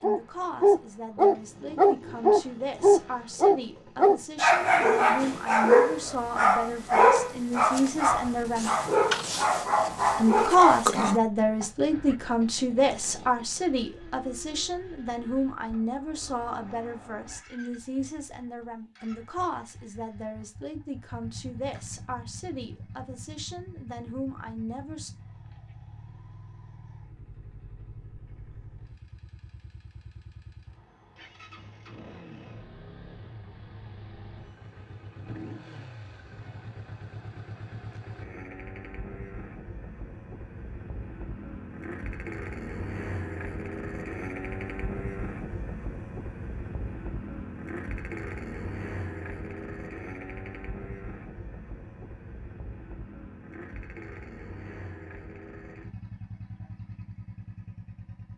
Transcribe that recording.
And the cause is that there has lately come to this, our city, a physician for whom I never saw a better place in diseases and their remedies. And the cause is that there has lately come to this, our city, a physician than whom I never saw a better versed in diseases and their remedies. And the cause is that there has lately come to this, our city, a physician than whom I never saw.